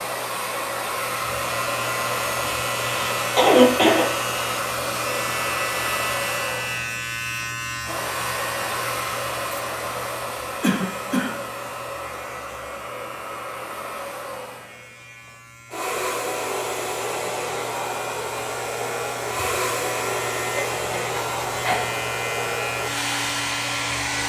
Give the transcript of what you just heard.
(no speech)